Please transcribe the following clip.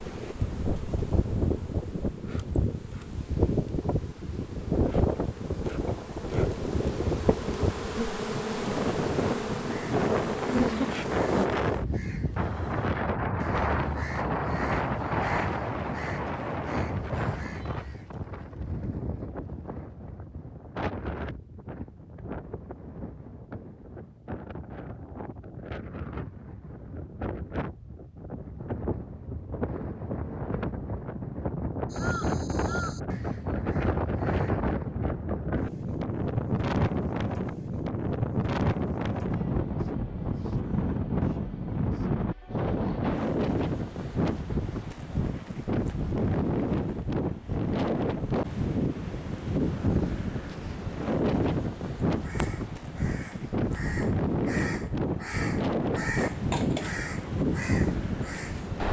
(no speech)